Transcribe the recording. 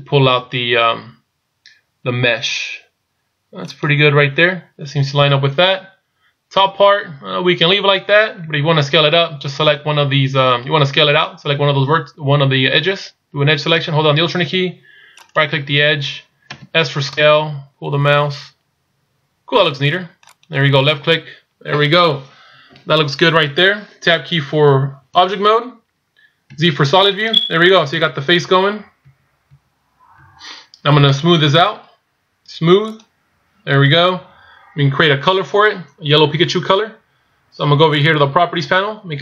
pull out the mesh. That's pretty good right there. That seems to line up with that. Top part, we can leave it like that, but if you want to scale it up, just select one of these. You want to scale it out, select one of those one of the edges. Do an edge selection. Hold down the alternate key. Right click the edge. S for scale. Pull the mouse. Cool, that looks neater. There you go. Left click. There we go. That looks good right there. Tab key for object mode. Z for solid view. There we go. So you got the face going. I'm gonna smooth this out. Smooth. There we go. We can create a color for it, a yellow Pikachu color. So I'm gonna go over here to the properties panel, make